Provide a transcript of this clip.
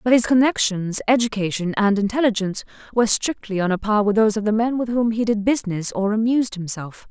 but his connections, education, and intelligence were strictly on a par with those of the men with whom he did business or amused himself.